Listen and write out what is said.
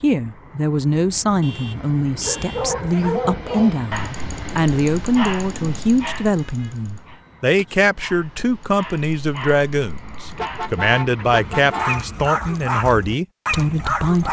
Here, there was no sign of him, only steps leading up and down, and the open door to a huge developing room. They captured 2 companies of dragoons, commanded by Captains Thornton and Hardy, started to bind